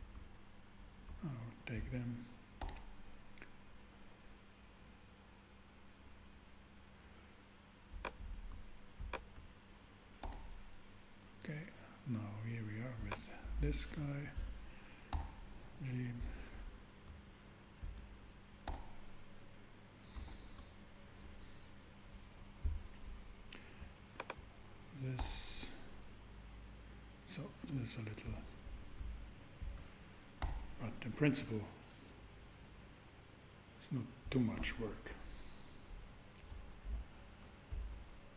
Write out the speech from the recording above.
I'll take them. Okay, now here we are with this guy. So there's a little, but in principle it's not too much work.